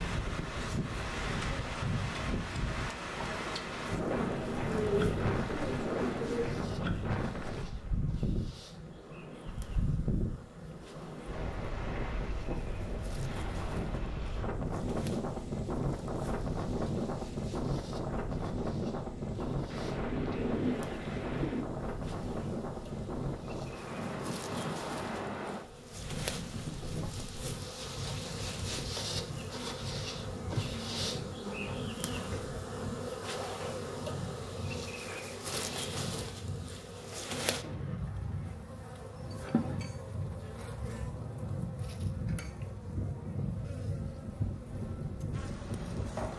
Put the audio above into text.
(no speech)